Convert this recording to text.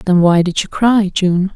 Then why did you cry, June?